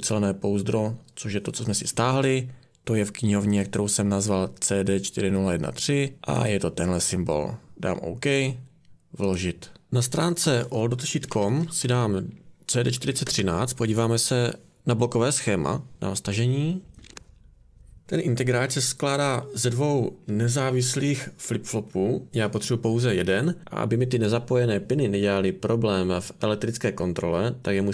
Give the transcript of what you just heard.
Ucelené pouzdro, což je to, co jsme si stáhli. To je v knihovně, kterou jsem nazval CD4013 a je to tenhle symbol. Dám OK, vložit. Na stránce all.sheet.com si dám CD4013, podíváme se na blokové schéma, dám stažení. Ten integráč se skládá ze dvou nezávislých flip-flopů. Já potřebuji pouze jeden a aby mi ty nezapojené piny nedělaly problém v elektrické kontrole, tak je